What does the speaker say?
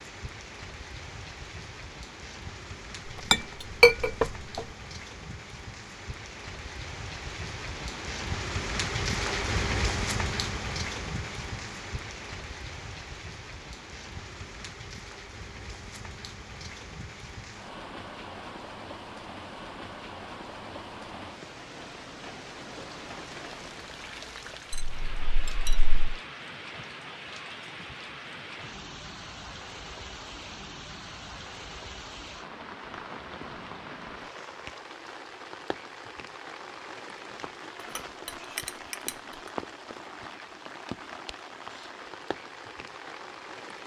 (no speech)